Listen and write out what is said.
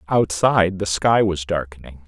Outside, the sky was darkening.